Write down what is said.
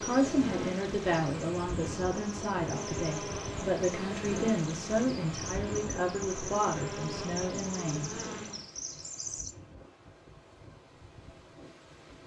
Carson had entered the valley along the southern side of the bay, but the country then was so entirely covered with water from snow and rain